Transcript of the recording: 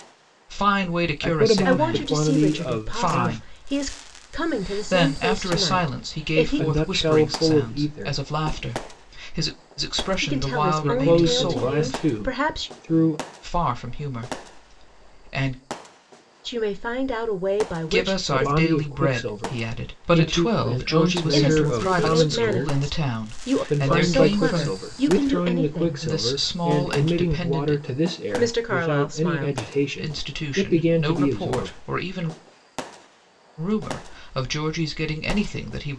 Fine way to cure a sick man. I want you to see Richard. Fine. He is coming to the same place tonight. Then, after a silence, he gave forth whispering sounds, as of laughter. His expression the while remained sore, perhaps far from humor. And you may find out a way by which give us our daily bread, he added. But at 12, Georgie was sent to a private school in the town, and there came Quicksilver. You can do anything. This small and dependent to this air Mr. Carlyle smiled. Institution, no report or even rumor of Georgie's getting anything that he